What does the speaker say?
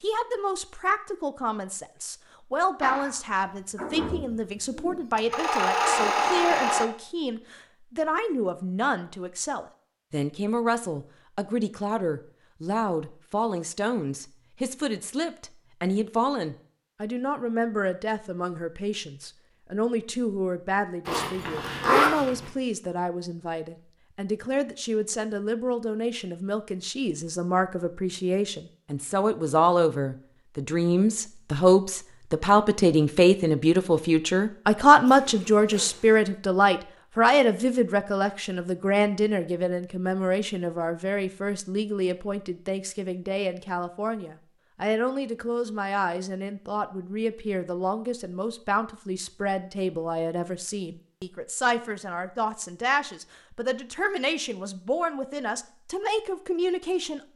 He had the most practical common sense, well-balanced habits of thinking and living supported by an intellect so clear and so keen that I knew of none to excel it. Then came a rustle, a gritty clatter, loud, falling stones. His foot had slipped, and he had fallen. I do not remember a death among her patients, and only 2 who were badly disfigured. Grandma was pleased that I was invited, and declared that she would send a liberal donation of milk and cheese as a mark of appreciation. And so it was all over. The dreams, the hopes, the palpitating faith in a beautiful future. I caught much of George's spirit of delight, for I had a vivid recollection of the grand dinner given in commemoration of our very first legally appointed Thanksgiving Day in California. I had only to close my eyes, and in thought would reappear the longest and most bountifully spread table I had ever seen. Secret ciphers and our dots and dashes, but the determination was born within us to make of communication